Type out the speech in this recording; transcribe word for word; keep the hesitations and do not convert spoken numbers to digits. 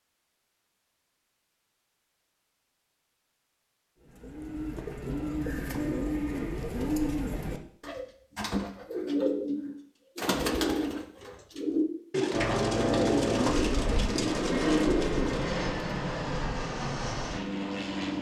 (no speech)